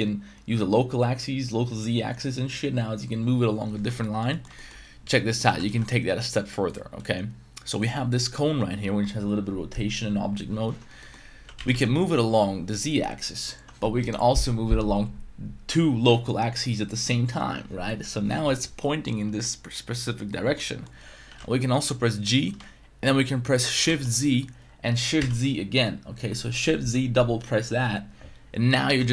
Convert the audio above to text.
can use a local axis, local Z axis and shit now, as you can move it along a different line. Check this out, you can take that a step further, okay? So we have this cone right here, which has a little bit of rotation in object mode. We can move it along the Z axis, but we can also move it along 2 local axes at the same time, right? So now it's pointing in this specific direction. We can also press G, and then we can press Shift Z and Shift Z again, okay? So Shift Z, double press that, and now you're just